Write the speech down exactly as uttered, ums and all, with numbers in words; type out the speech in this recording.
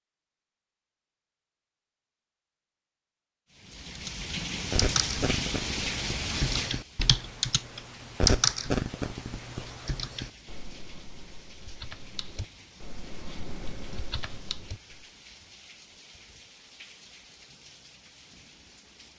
(no speech)